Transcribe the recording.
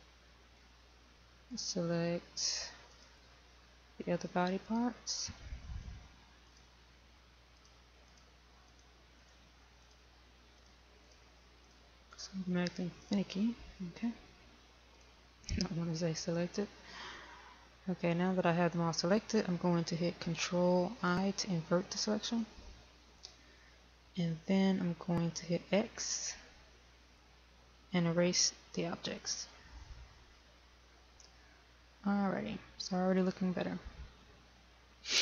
select the other body parts. I'm acting finicky. Okay. I want to say selected. Okay, now that I have them all selected, I'm going to hit Control-I to invert the selection. And then I'm going to hit X and erase the objects. Alrighty, it's already looking better.